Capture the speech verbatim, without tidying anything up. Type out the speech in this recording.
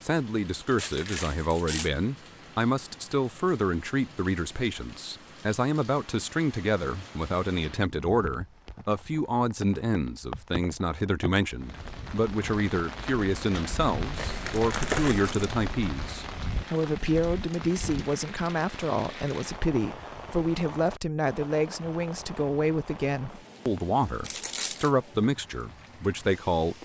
Sadly discursive as I have already been, I must still further entreat the reader's patience, as I am about to string together, without any attempted order, a few odds and ends of things not hitherto mentioned, but which are either curious in themselves or peculiar to the Typees. However, Piero de Medici wasn't come after all, and it was a pity, for we'd have left him neither legs nor wings to go away with again. Cold water, stir up the mixture, which they call